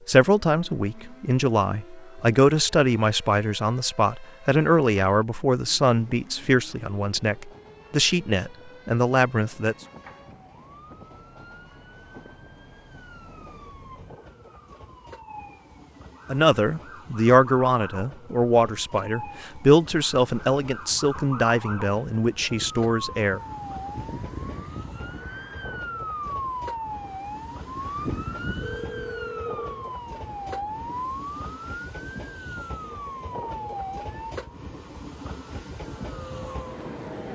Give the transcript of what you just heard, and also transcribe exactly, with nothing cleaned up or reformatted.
Several times a week, in July, I go to study my spiders on the spot at an early hour before the sun beats fiercely on one's neck. The sheet net and the labyrinth that's Another, the Argyroneta, or water spider, builds herself an elegant silken diving bell in which she stores air.